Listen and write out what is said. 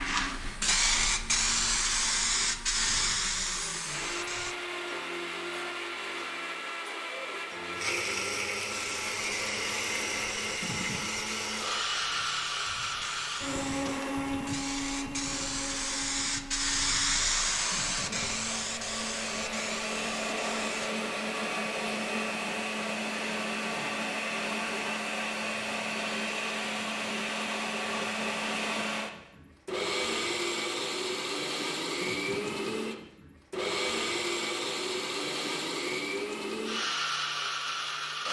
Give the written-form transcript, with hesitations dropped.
(no speech)